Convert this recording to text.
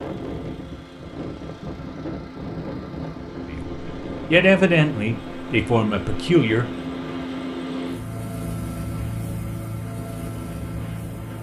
Yet evidently they form a peculiar